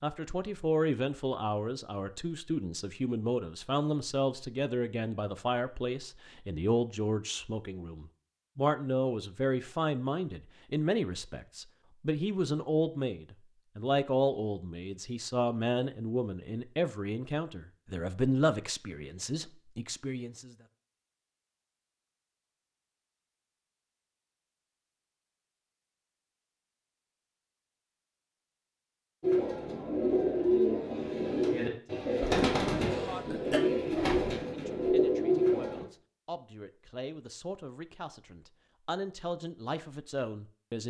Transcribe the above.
After 24 eventful hours, our two students of human motives found themselves together again by the fireplace in the Old George smoking room. Martineau was very fine-minded in many respects, but he was an old maid, and like all old maids, he saw man and woman in every encounter. There have been love experiences that... Penetrating worlds, obdurate clay with a sort of recalcitrant, unintelligent life of its own, as